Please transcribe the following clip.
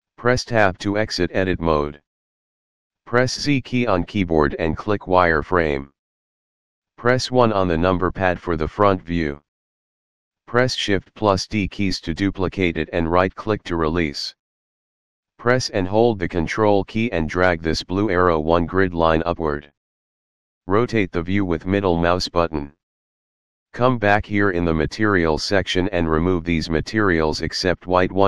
Press Tab to exit edit mode. Press Z key on keyboard and click wireframe. Press 1 on the number pad for the front view. Press Shift plus D keys to duplicate it and right-click to release. Press and hold the Control key and drag this blue arrow one grid line upward. Rotate the view with middle mouse button. Come back here in the materials section and remove these materials except white one.